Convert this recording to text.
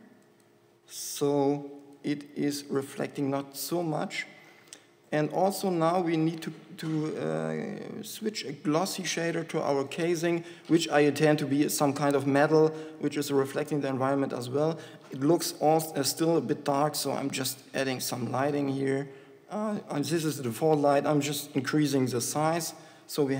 so it is reflecting not so much. And also now we need to switch a glossy shader to our casing, which I intend to be some kind of metal, which is reflecting the environment as well. It looks also still a bit dark, so I'm just adding some lighting here. And this is the default light. I'm just increasing the size, so we